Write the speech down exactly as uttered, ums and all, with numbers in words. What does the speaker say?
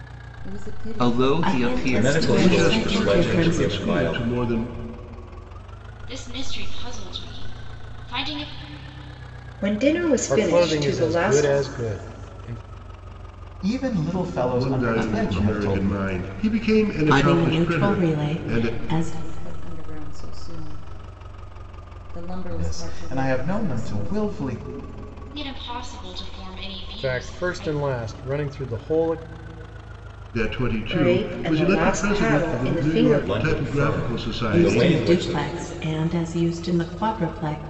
Although he appears to be more than... This mystery puzzles me. Finding it... When dinner was finished to the last... Good as good. Even little fellows under his American mind. He became an accomplished critter. Relay and it... as underground so soon. The lumber was yes. And I have known them to willfully... It's impossible to form any views. In fact, first and last, running through the whole... That twenty-two was elected president of the New York Typographical Society. Used in the duplex and as used in the quadruplex.